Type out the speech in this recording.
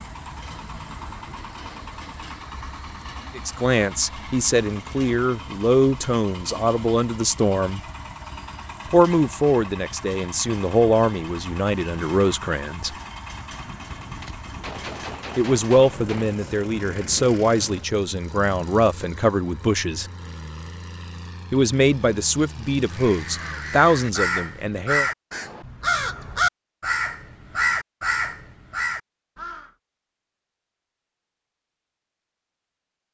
Dick's glance, he said in clear, low tones audible under the storm. War moved forward the next day, and soon the whole army was united under Rosecrans. It was well for the men that their leader had so wisely chosen ground rough and covered with bushes. It was made by the swift beat of hooves, thousands of them, and the hair.